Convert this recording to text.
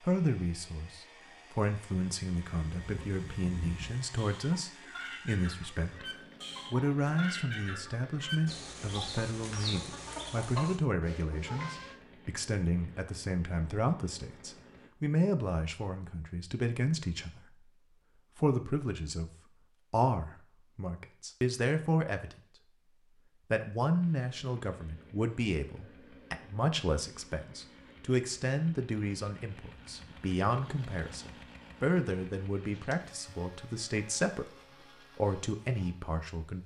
further resource for influencing the conduct of European nations towards us in this respect would arise from the establishment of a federal navy by prohibitory regulations extending at the same time throughout the states. We may oblige foreign countries to bid against each other for the privileges of our markets. It is therefore evident that one national government would be able, at much less expense, to extend the duties on imports beyond comparison further than would be practicable to the states separately or to any partial